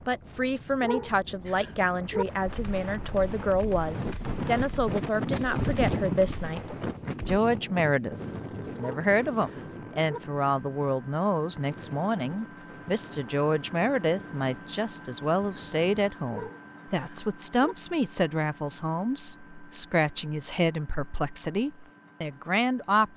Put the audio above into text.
But free from any touch of light gallantry as his manner toward the girl was, Dennis Oglethorpe did not forget her this night. George Meredith. Never heard of him. And for all the world knows, next morning Mr. George Meredith might just as well have stayed at home. "That's what stumps me," said Raffles Holmes, scratching his head in perplexity. "Their grand opera